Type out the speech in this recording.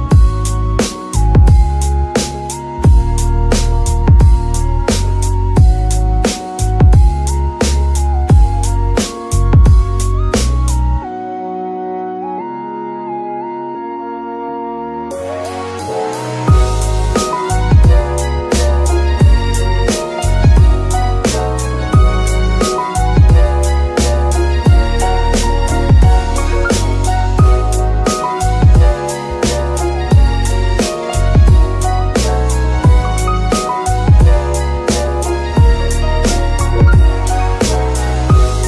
(no speech)